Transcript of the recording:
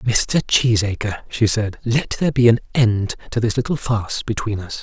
"Mr. Cheesacre," she said, "let there be an end to this little farce between us.